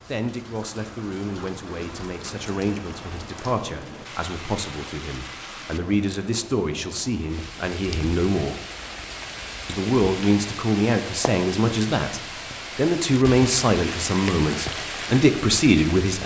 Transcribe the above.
Then Dick Ross left the room and went away to make such arrangements for his departure as were possible to him, and the readers of this story shall see him and hear him no more. The world means to call me out for saying as much as that. Then the two remained silent for some moments, and Dick proceeded with his